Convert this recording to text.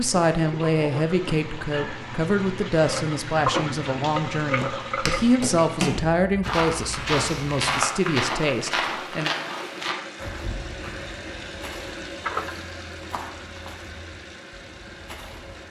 Beside him lay a heavy caped coat, covered with the dust and the splashings of a long journey, but he himself was attired in clothes that suggested the most fastidious taste, and